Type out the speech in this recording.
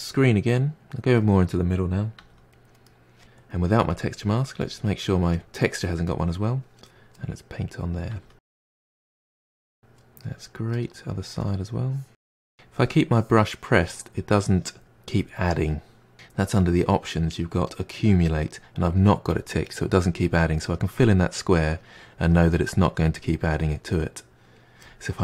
screen again. I'll go more into the middle now. And without my texture mask, let's just make sure my texture hasn't got one as well. And let's paint on there. That's great. Other side as well. If I keep my brush pressed, it doesn't keep adding. That's under the options. You've got accumulate, and I've not got it ticked, so it doesn't keep adding. So I can fill in that square and know that it's not going to keep adding it to it.